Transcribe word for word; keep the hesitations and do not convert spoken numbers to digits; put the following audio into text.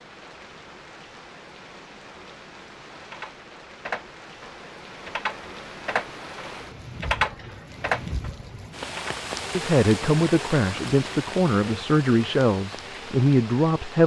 His head had come with a crash against the corner of the surgery shelves, and he had dropped heavily.